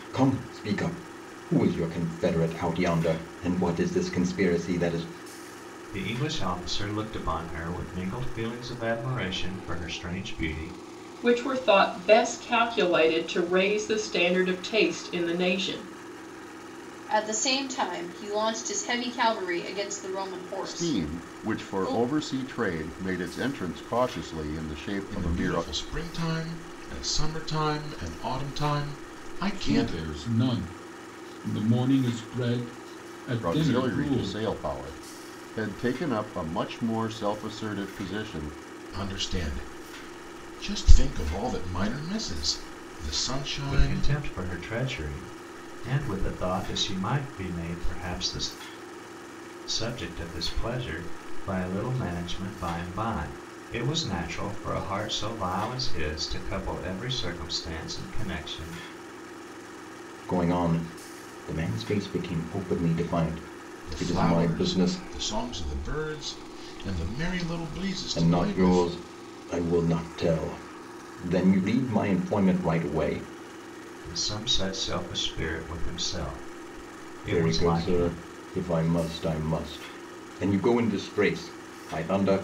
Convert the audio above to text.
Come, speak up. Who is your Confederate out yonder, and what is this conspiracy that is... The English officer looked upon her with mingled feelings of admiration for her strange beauty, which were thought best calculated to raise the standard of taste in the nation. At the same time, he launched his heavy cavalry against the Roman horse. Steam, which for oversea trade made its entrance cautiously in the shape of a beautiful springtime, and summertime, and autumn time, I can't... There's none. In the morning is bread, at auxiliary to sail power, had taken up a much more self-assertive position. Understand. Just think of all that Miner misses. The sunshine... With contempt for her treachery, and with the thought that she might be made perhaps the subject of his pleasure by a little management by and by, it was natural for a heart so vile as his to couple every circumstance and connection. Going on, the man's face became openly defiant. It is my business. The songs of the birds, and the merry little breezes to play with. And not yours. I will not tell. Then you leave my employment right away. And some such selfish spirit with himself. Very good, sir. If I must, I must. And you go in disgrace. By thunder,